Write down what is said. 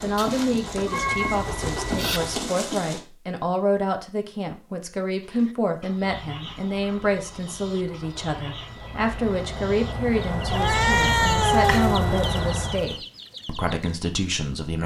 Then all the Meade greatest chief officers take horse forthright, and all rode out to the camp, whence Gharib came forth and met him, and they embraced and saluted each other. After which Gharib carried him to his tent, and they sat down on beds of estate. Democratic institutions of the